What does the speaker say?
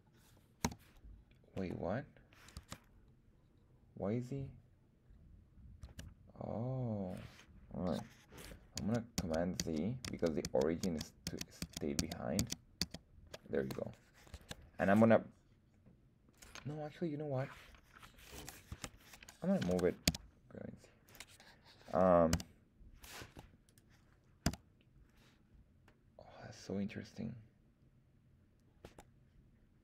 Wait, what? Why is he? Oh, alright. I'm gonna command Z because the origin is to stay behind. There you go. And I'm gonna... No, actually, you know what? I'm gonna move it. Oh, that's so interesting.